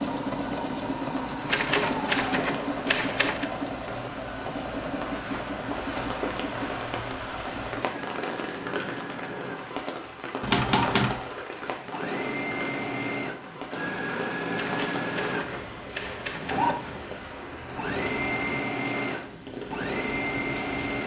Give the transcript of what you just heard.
(no speech)